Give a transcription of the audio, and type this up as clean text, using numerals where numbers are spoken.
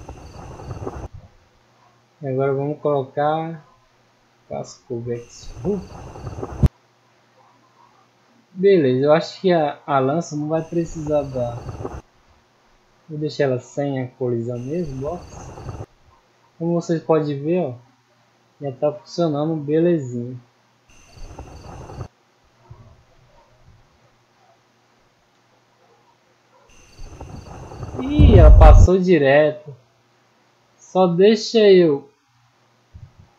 E agora vamos colocar casco Vex. Beleza, eu acho que a lança não vai precisar da... Vou deixar ela sem a colisão mesmo, box. Como vocês podem ver, ó, já tá funcionando belezinha. Ih, ela passou direto. Só deixa eu